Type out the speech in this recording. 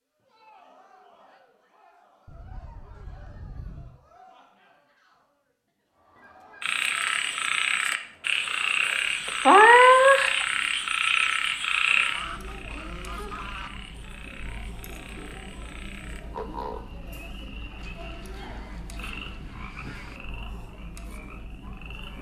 (no speech)